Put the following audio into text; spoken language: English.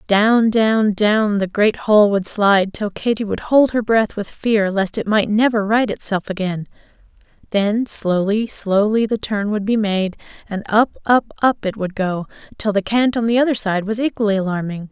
Down, down, down the great hole would slide till Katy would hold her breath with fear lest it might never right itself again. Then, slowly, slowly the turn would be made, and up, up, up it would go, till the cant on the other side was equally alarming.